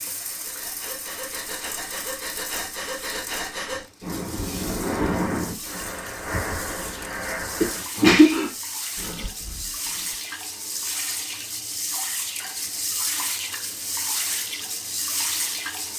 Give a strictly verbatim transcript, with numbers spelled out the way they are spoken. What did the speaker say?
(no speech)